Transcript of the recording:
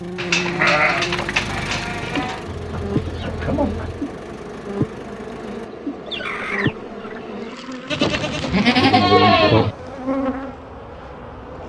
Come on.